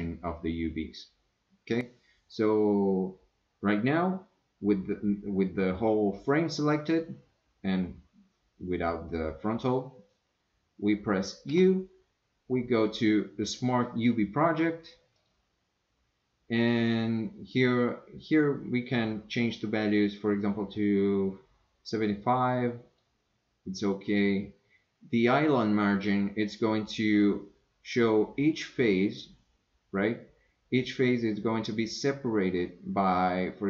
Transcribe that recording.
of the UVs. Okay, so right now with the whole frame selected and without the frontal, we press U, we go to the Smart UV project, and here we can change the values, for example, to 75. It's okay. The island margin, it's going to show each phase, right? Each phase is going to be separated by, for